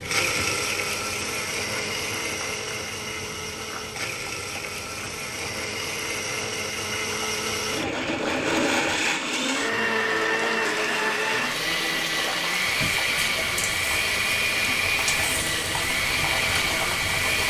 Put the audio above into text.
(no speech)